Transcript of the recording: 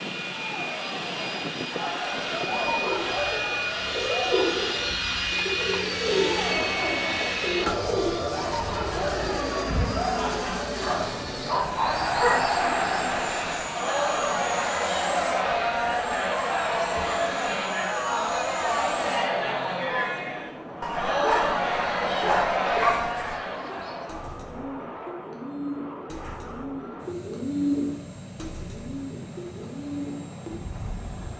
(no speech)